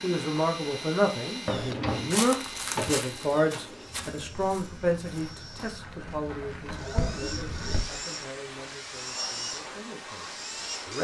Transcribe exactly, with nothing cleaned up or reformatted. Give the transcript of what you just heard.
He was remarkable for nothing but his humor, his deck of cards, and a strong propensity to test the quality of his